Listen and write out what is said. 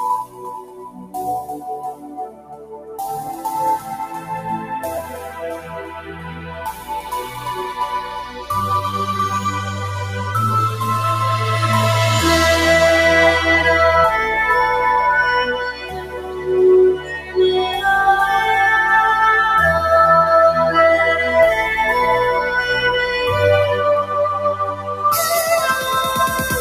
(no speech)